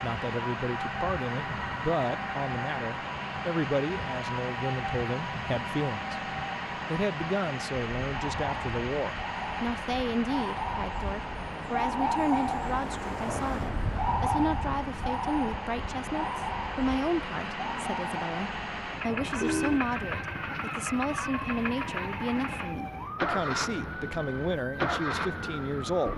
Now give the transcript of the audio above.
Not that everybody took part in it, but on the matter, everybody, as an old woman told him, had feelings. It had begun, so he learned, just after the war. Not they, indeed, cried Thorpe, for as we turned into Broad Street I saw them. Does he not drive a phaeton with bright chestnuts? For my own part, said Isabella, my wishes are so moderate that the smallest income in nature would be enough for me. The county seat, the coming winter, and she was 15 years old.